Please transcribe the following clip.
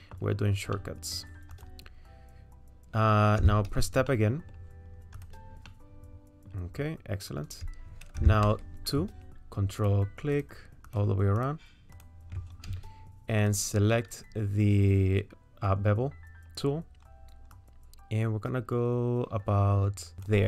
We're doing shortcuts. Now press tab again. Okay, excellent. Now 2, control click all the way around and select the bevel tool. And we're gonna go about there.